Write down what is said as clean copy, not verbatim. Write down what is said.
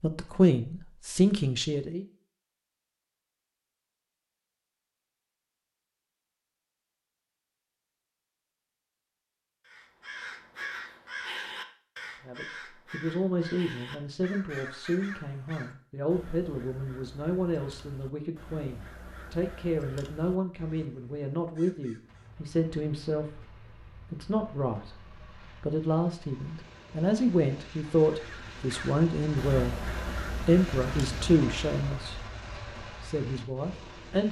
But the queen, thinking she had eaten, it was almost evening, and the 7 dwarfs soon came home. The old peddler woman was no one else than the wicked queen. "Take care and let no one come in when we are not with you," he said to himself. "It's not right." But at last he went, and as he went he thought, "This won't end well. Emperor is too shameless," said his wife,